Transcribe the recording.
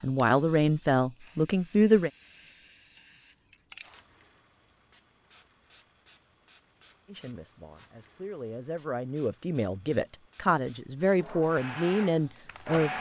and while the rain fell, looking through the rain, Miss Vaughn, as clearly as ever I knew a female give it. Cottage is very poor and mean, and